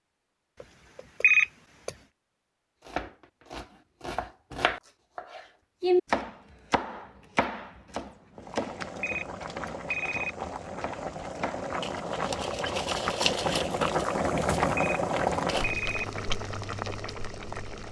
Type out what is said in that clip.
(no speech)